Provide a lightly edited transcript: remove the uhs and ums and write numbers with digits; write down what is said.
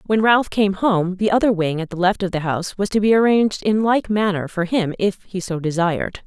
When Ralph came home, the other wing at the left of the house was to be arranged in like manner for him if he so desired.